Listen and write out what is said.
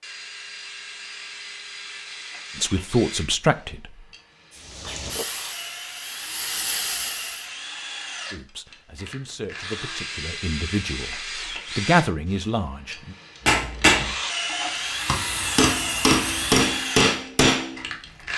It's with thoughts abstracted. Groups, as if in search of a particular individual. The gathering is large.